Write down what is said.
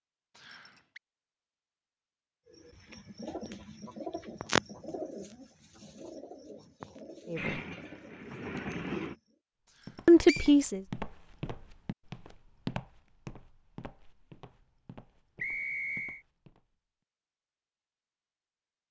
To pieces.